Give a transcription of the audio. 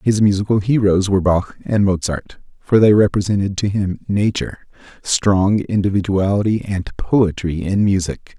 His musical heroes were Bach and Mozart, for they represented to him nature, strong individuality, and poetry in music.